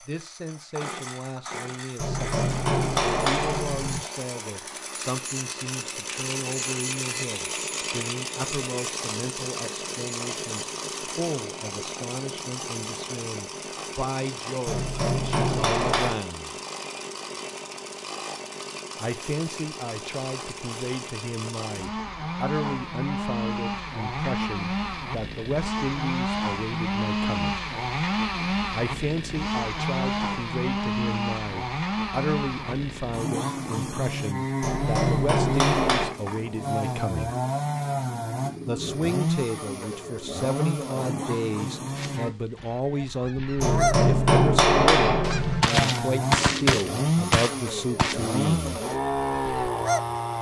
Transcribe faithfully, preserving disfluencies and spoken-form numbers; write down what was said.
This sensation lasts only a second. Even while you stand there, something seems to turn over in your head, bringing uppermost the mental exclamation, full of astonishment and dismay, "By Jove, she's on the ground!" I fancy I tried to convey to him my utterly unfounded impression that the West Indies awaited my coming. I fancy I tried to convey to him my utterly unfounded impression that the West Indies awaited my coming. The swing table, which for seventy odd days had been always on the move, if ever so little, was quite still about the soup tureen.